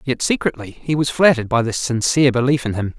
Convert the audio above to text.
Yet secretly he was flattered by this sincere belief in him.